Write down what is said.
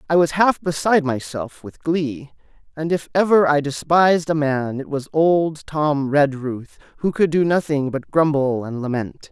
I was half beside myself with glee, and if ever I despised a man, it was old Tom Redruth, who could do nothing but grumble and lament.